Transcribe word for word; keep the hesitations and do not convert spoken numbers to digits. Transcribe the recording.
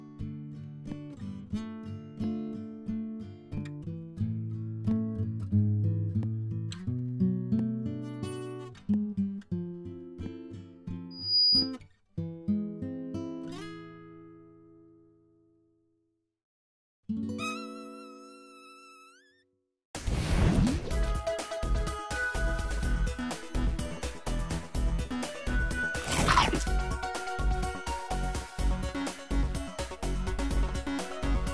(no speech)